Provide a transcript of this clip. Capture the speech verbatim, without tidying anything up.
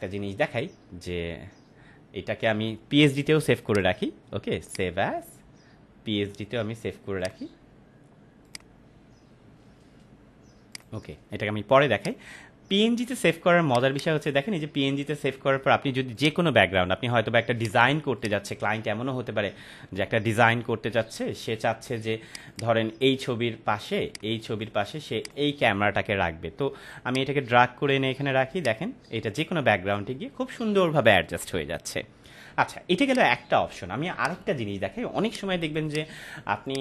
একটা জিনিস দেখাই যে এটাকে আমি পিএইচডিতেও সেভ করে রাখি। ওকে, সেভ অ্যাজ পিএইচডিতেও আমি সেভ করে রাখি। ওকে, এটাকে আমি পরে দেখাই। পিএনজিতে সেভ করার মজার বিষয় হচ্ছে দেখেন এই যে পিএনজিতে সেভ করার পর আপনি যদি যে কোনো ব্যাকগ্রাউন্ড আপনি হয়তো বা একটা ডিজাইন করতে যাচ্ছে, ক্লায়েন্ট এমনও হতে পারে যে একটা ডিজাইন করতে যাচ্ছে, সে চাচ্ছে যে ধরেন এই ছবির পাশে এই ছবির পাশে সে এই ক্যামেরাটাকে রাখবে। তো আমি এটাকে ড্রাগ করে এনে এখানে রাখি, দেখেন এটা যে কোনো ব্যাকগ্রাউন্ডে গিয়ে খুব সুন্দরভাবে অ্যাডজাস্ট হয়ে যাচ্ছে। আচ্ছা, এটা গেল একটা অপশন। আমি আরেকটা জিনিস দেখাই, অনেক সময় দেখবেন যে আপনি